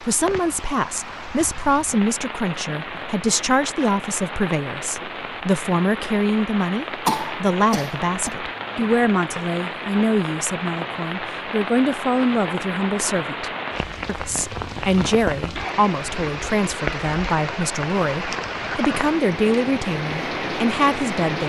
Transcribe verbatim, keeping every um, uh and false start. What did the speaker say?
For some months past, Miss Pross and Mister Cruncher had discharged the office of purveyors, the former carrying the money, the latter the basket. "Beware, Montalais. I know you," said Malicorne. "You are going to fall in love with your humble servant." And Jerry, almost wholly transferred to them by Mister Lorry, had become their daily retainer and had his bed there.